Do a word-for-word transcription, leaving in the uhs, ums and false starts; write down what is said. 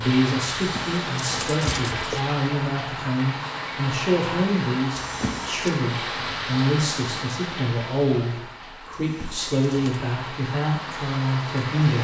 These are swiftly and strangely devouring the microphone, and the short honeybees, shriveled and listless as if they were old, creep slowly about without trying to hinder